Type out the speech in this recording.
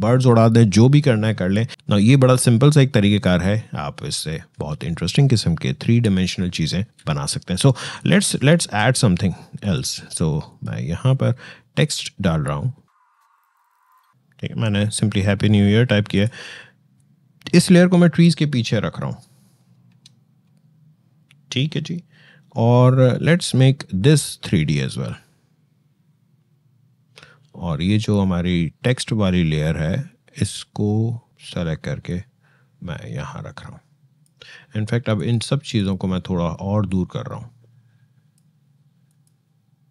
Birds उड़ा दें, जो भी करना है कर लें ना। ये बड़ा सिंपल सा एक तरीक़ेकार है, आप इससे बहुत इंटरेस्टिंग किस्म के 3 डायमेंशनल चीज़ें बना सकते हैं। So let's add something else. सो मैं यहाँ पर टेक्स्ट डाल रहा हूँ, ठीक है, मैंने simply happy new year type किया। इस लेयर को मैं ट्रीज़ के पीछे रख रहा हूँ, ठीक है जी। और let's make this 3D as well. और ये जो हमारी टेक्स्ट वाली लेयर है इसको सेलेक्ट करके मैं यहाँ रख रहा हूँ। इनफैक्ट अब इन सब चीज़ों को मैं थोड़ा और दूर कर रहा हूँ।